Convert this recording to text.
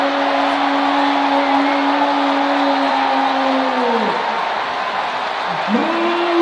(no speech)